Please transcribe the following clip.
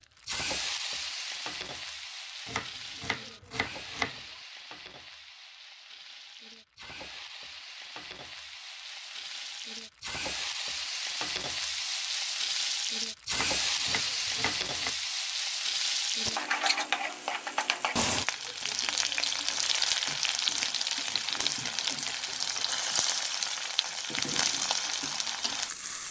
(no speech)